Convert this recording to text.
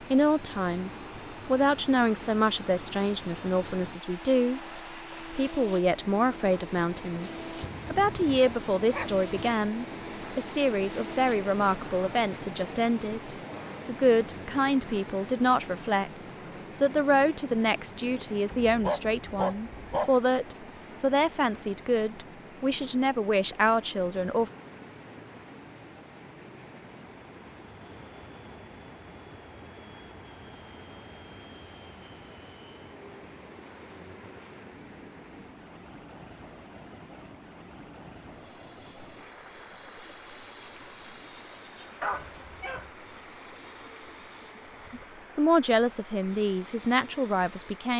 In old times, without knowing so much of their strangeness and awfulness as we do, people were yet more afraid of mountains. About a year before this story began, a series of very remarkable events had just ended. The good, kind people did not reflect that the road to the next duty is the only straight one, or that, for their fancied good, we should never wish our children or the more jealous of him these, his natural rivals, became.